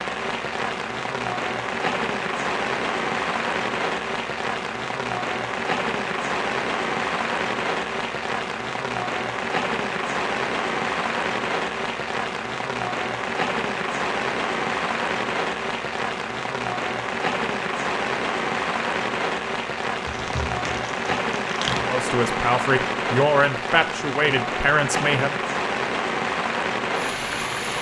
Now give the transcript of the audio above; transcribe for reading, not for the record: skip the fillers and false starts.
To us, Palfrey. Your infatuated parents may have...